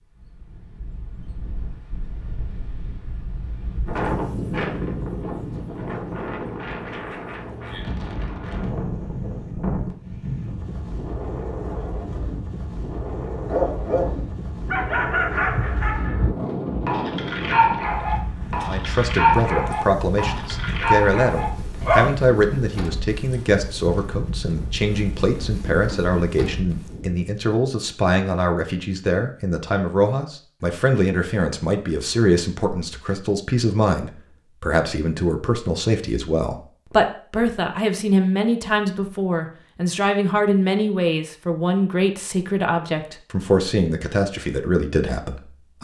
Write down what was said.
Trusted brother of the proclamations, Galileo. Haven't I written that he was taking the guests' overcoats and changing plates in Paris at our legation in the intervals of spying on our refugees there in the time of Rojas? My friendly interference might be of serious importance to Crystal's peace of mind, perhaps even to her personal safety as well. But, Bertha, I have seen him many times before, and striving hard in many ways for one great sacred object. From foreseeing the catastrophe that really did happen.